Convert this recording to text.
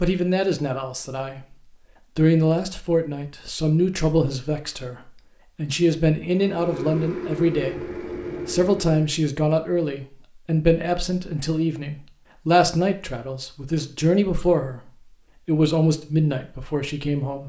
But even that is not all, said I. During the last fortnight some new trouble has vexed her, and she has been in and out of London every day. Several times she has gone out early, and been absent until evening. Last night, Traddles, with this journey before her, it was almost midnight before she came home.